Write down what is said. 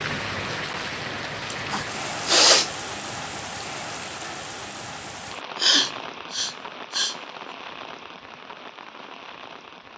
(no speech)